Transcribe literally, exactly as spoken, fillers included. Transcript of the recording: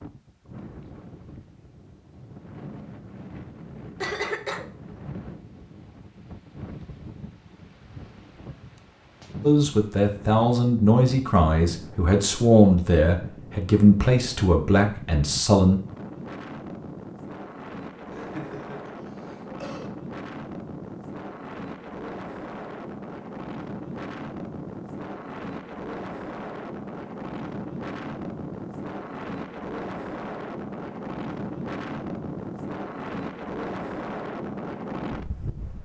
Those with their thousand noisy cries who had swarmed there had given place to a black and sullen